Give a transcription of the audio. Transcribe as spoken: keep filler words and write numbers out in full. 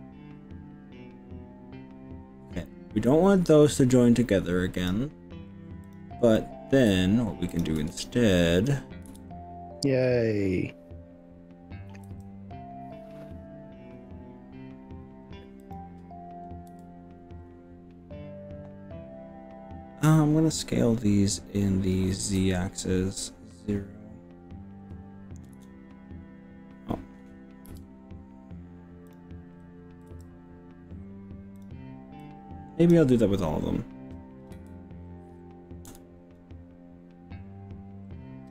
Okay, we don't want those to join together again. But then, what we can do instead... Yay! Uh, I'm going to scale these in the z-axis. Zero. Oh. Maybe I'll do that with all of them.